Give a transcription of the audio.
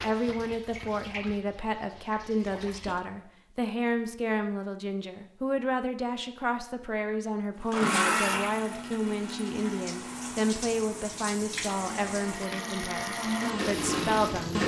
Everyone at the fort had made a pet of Captain Dudley's daughter, the harum-scarum little Ginger, who would rather dash across the prairies on her pony with a wild Comanche Indian than play with the finest doll ever imported from Paris. But spellbound